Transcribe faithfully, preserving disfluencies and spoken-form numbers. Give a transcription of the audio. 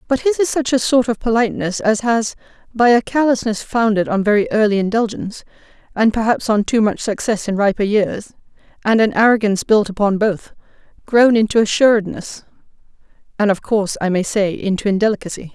But his is such a sort of politeness as has, by a callousness founded on very early indulgence, and perhaps on too much success in riper years, and an arrogance built upon both, grown into assuredness, and of course, I may say, into indelicacy.